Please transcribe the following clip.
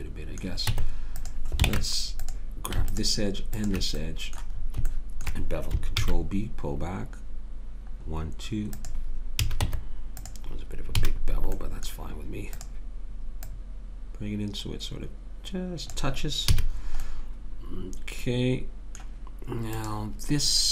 a bit, I guess. Let's grab this edge and bevel. Control B, pull back. 1, 2. That was a bit of a big bevel, but that's fine with me. Bring it in so it sort of just touches. Okay. Now this